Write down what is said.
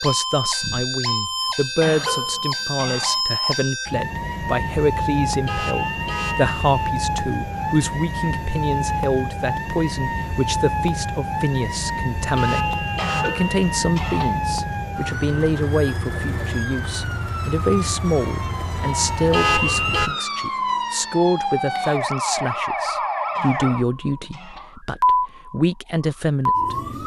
'Twas thus, I ween, the birds of Stymphalus to heaven fled, by Heracles impelled, the harpies too, whose reeking pinions held that poison which the feast of Phineus contaminate. It contained some beans, which have been laid away for future use, and a very small and stale piece of pig's cheek, scored with 1,000 slashes. You do your duty, but, weak and effeminate,